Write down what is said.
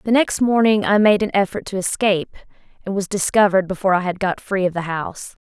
The next morning, I made an effort to escape and was discovered before I had got free of the house.